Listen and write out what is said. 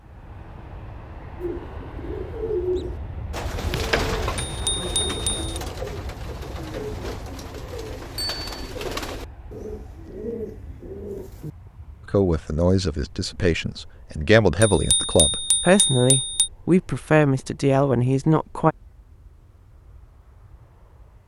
With the noise of his dissipations, and gambled heavily at the club. Personally, we prefer Mr. DL when he is not quite